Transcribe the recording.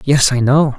Yes, I know.